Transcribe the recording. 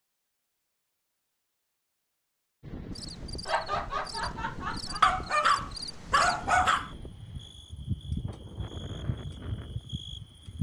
(no speech)